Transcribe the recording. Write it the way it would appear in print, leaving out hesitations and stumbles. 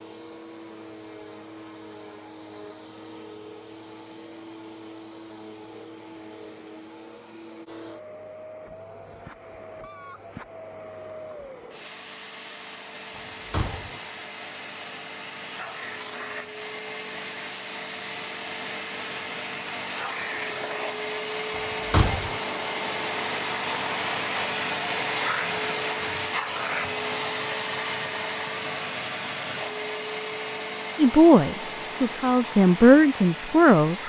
Boy, who calls them birds and squirrels,